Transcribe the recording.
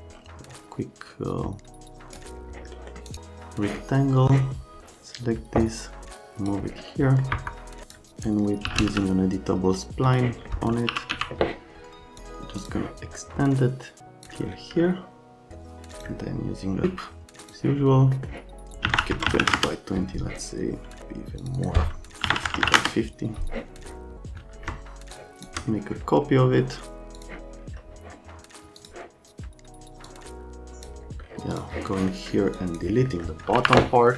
quick rectangle, select this, move it here, and with using an editable spline on it, I'm just gonna extend it till here, and then using the loop as usual, make it 20 by 20, let's say, maybe even more, 50 by 50. Make a copy of it. Yeah, going here and deleting the bottom part.